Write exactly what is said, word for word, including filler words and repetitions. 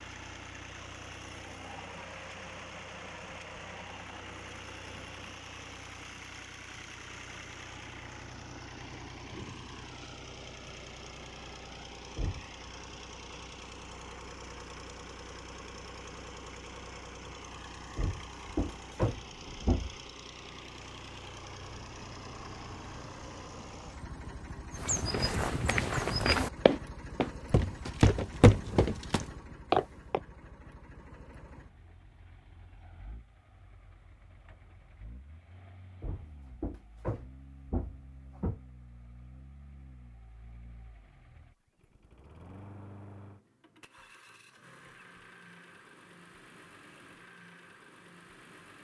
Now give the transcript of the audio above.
(no speech)